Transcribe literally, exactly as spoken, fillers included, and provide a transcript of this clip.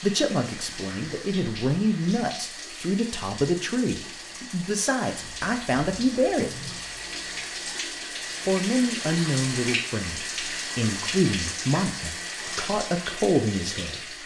The chipmunk explained that it had rained nuts through the top of the tree. Besides, I found a few buried. For many unknown little friends, including Monica, caught a cold in his head